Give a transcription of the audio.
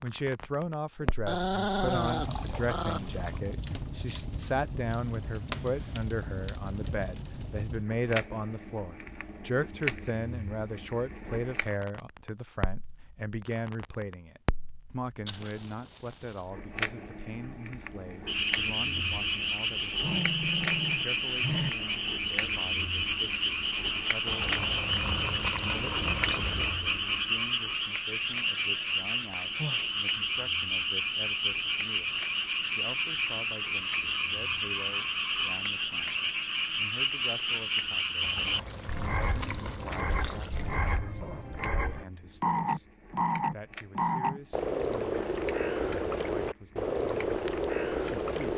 When she had thrown off her dress and put on a dressing jacket, she sat down with her foot under her on the bed that had been made up on the floor, jerked her thin and rather short plait of hair to the front, and began replaiting it. Mawkin, who had not slept at all because of the pain in his leg, had long been watching all that was going on, carefully cleaning his bare body with tissue as he cuddled and listening to his sister and feeling the sensation of this drawing out and the construction of this edifice of noodles. He also saw by glimpses a red halo round the triangle, and heard the rustle of the calculator and his face. That he was serious, and his wife was not. She ceased